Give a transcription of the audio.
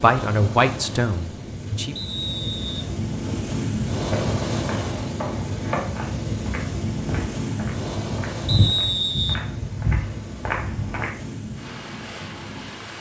bite on a white stone, and she...